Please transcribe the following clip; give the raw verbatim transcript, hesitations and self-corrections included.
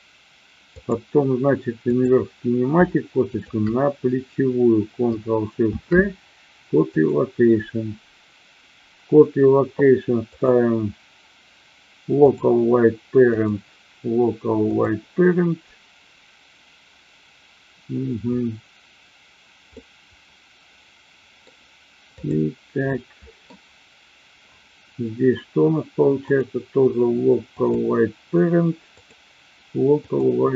Потом, значит, инверс кинематик, косточку на плечевую. контрол-шифт-Т. Copy location. Copy location ставим local white parent. Local white parent. Угу. И так. Здесь что у нас получается? Тоже local white parent. Local white